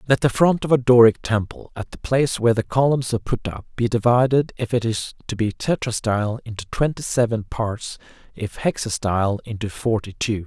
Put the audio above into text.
Let the front of a Doric temple, at the place where the columns are put up, be divided, if it is to be tetrastyle, into 27 parts, if hexastyle, into 42.